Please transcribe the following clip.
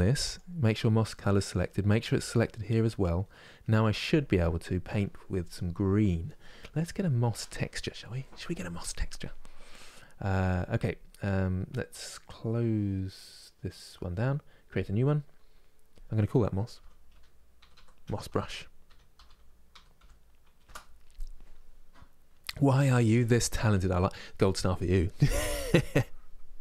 this, make sure Moss Color is selected, make sure it's selected here as well. Now I should be able to paint with some green. Let's get a moss texture, shall we? Should we get a moss texture? Okay, let's close this one down, create a new one. I'm going to call that moss brush. Why are you this talented? I like gold star for you.